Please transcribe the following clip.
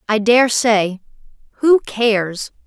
I dare say, who cares?